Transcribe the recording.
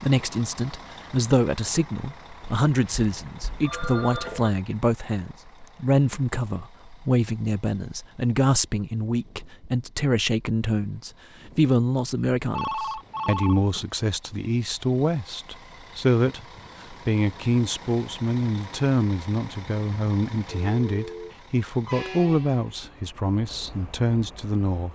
The next instant, as though at a signal, 100 citizens, each with a white flag in both hands, ran from cover, waving their banners and gasping in weak and terror-shaken tones, "Viva los Americanos!" Adding more success to the east or west, so that, being a keen sportsman and determined not to go home empty-handed, he forgot all about his promise and turned to the north.